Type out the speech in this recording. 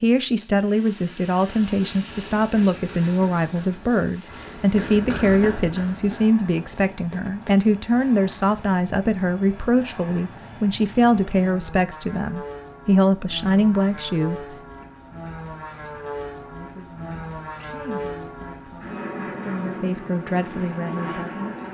Here she steadily resisted all temptations to stop and look at the new arrivals of birds, and to feed the carrier pigeons who seemed to be expecting her, and who turned their soft eyes up at her reproachfully when she failed to pay her respects to them. He held up a shining black shoe. Her face grew dreadfully red in the darkness.